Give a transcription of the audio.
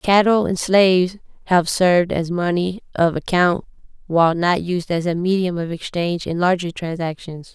Cattle and slaves have served as money of account while not used as a medium of exchange in larger transactions.